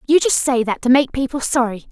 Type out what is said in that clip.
You just say that to make people sorry.